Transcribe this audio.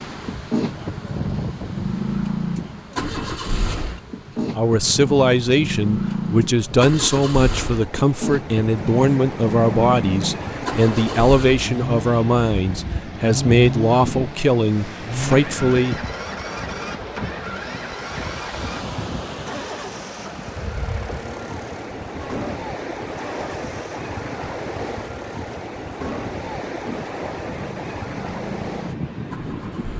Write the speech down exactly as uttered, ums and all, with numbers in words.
Our civilization, which has done so much for the comfort and adornment of our bodies and the elevation of our minds, has made lawful killing frightfully